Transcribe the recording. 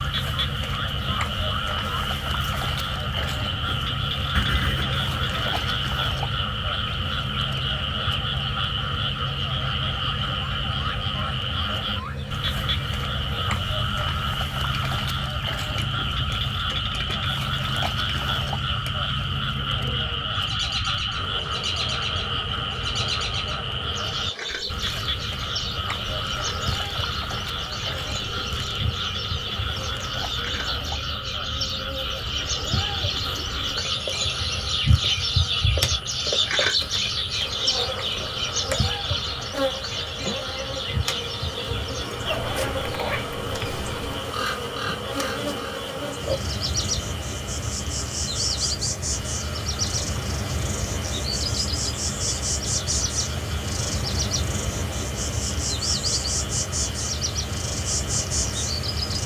(no speech)